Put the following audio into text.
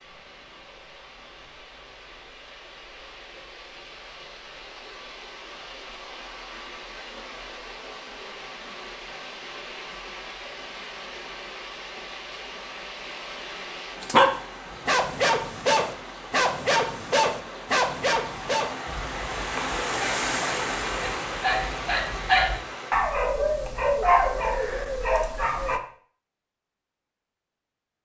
(no speech)